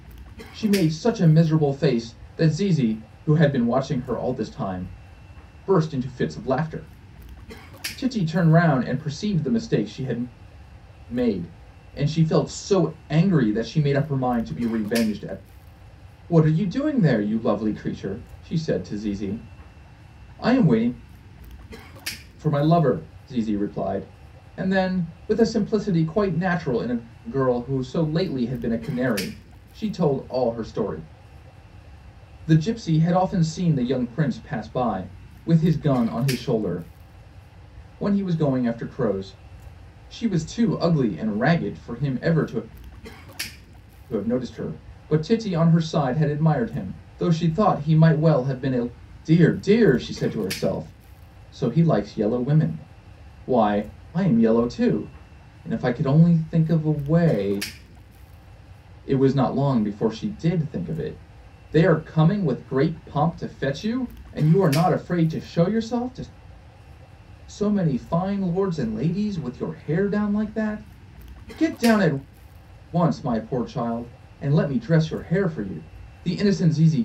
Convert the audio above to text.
She made such a miserable face that Zizi, who had been watching her all this time, burst into fits of laughter. Titi turned round and perceived the mistake she had made, and she felt so angry that she made up her mind to be revenged at. "What are you doing there, you lovely creature?" she said to Zizi. "I am waiting for my lover," Zizi replied, and then, with a simplicity quite natural in a girl who so lately had been a canary, she told all her story. The gypsy had often seen the young prince pass by, with his gun on his shoulder, when he was going after crows. She was too ugly and ragged for him ever to have noticed her, but Titi on her side had admired him, though she thought he might well have been a "Dear, dear," she said to herself, "so he likes yellow women. Why, I am yellow too, and if I could only think of a way..." It was not long before she did think of it. "They are coming with great pomp to fetch you, and you are not afraid to show yourself to so many fine lords and ladies with your hair down like that? Get down at once, my poor child, and let me dress your hair for you." The innocent Zizi